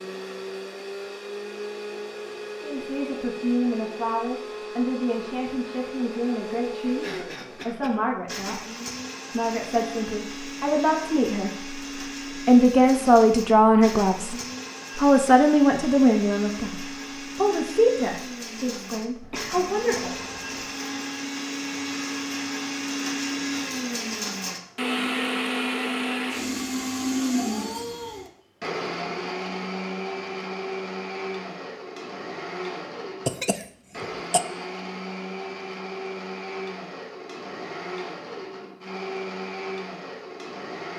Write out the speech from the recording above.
He smears a perfume and a flower under the enchanting shifting green of great trees, or so Margaret thought. Margaret said simply, "I would love to meet her," and began slowly to draw on her gloves. Paula suddenly went to the window and looked up. "Oh, Rosita!" she exclaimed. "How wonderful!"